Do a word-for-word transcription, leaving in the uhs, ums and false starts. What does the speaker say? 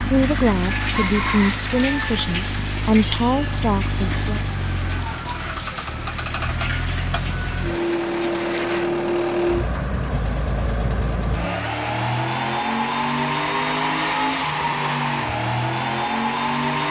Through the glass could be seen swimming fishes and tall stalks of sweat.